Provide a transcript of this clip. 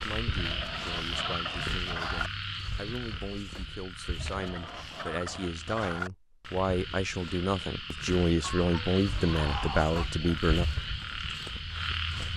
Mind you, Jeremy squares his finger again. I really believe he killed Sir Simon, but as he is dying, why, I shall do nothing. If Julius really believed the man at the Bower to be Bernard.